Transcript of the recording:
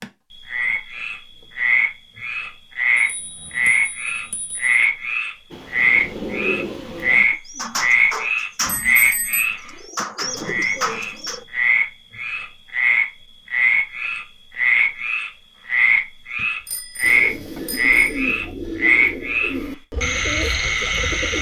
(no speech)